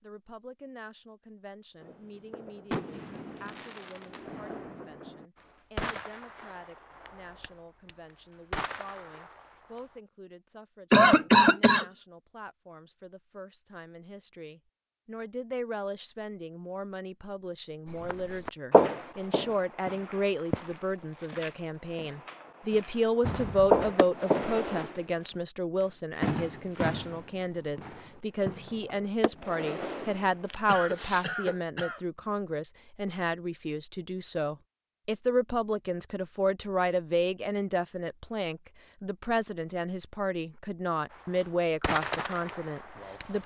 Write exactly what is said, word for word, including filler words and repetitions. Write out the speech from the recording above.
The Republican National Convention, meeting immediately after the Women's Party Convention, and the Democratic National Convention the week following, both included suffrage voting in their national platforms for the first time in history. Nor did they relish spending more money publishing more literature, in short, adding greatly to the burdens of their campaign. The appeal was to vote a vote of protest against Mister Wilson and his congressional candidates, because he and his party had had the power to pass the amendment through Congress and had refused to do so. If the Republicans could afford to write a vague and indefinite plank, the president and his party could not, midway across the continent. The